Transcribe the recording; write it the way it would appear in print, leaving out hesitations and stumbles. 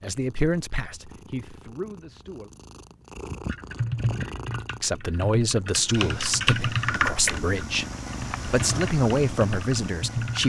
As the appearance passed, he threw the stool, except the noise of the stool skipping across the bridge. But slipping away from her visitors, she